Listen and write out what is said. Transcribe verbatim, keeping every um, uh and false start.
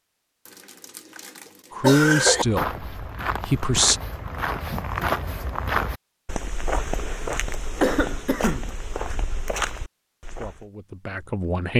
Cruelly still, he pursued. Truffle with the back of one hand.